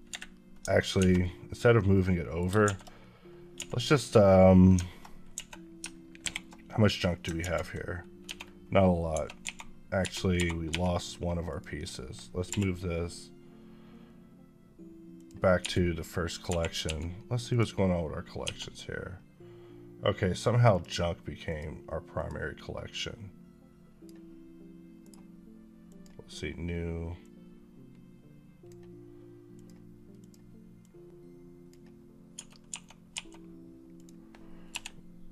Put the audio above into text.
actually, instead of moving it over, let's just, how much junk do we have here? Not a lot. Actually, we lost one of our pieces. Let's move this back to the first collection. Let's see what's going on with our collections here. Okay, somehow junk became our primary collection. Let's see, new.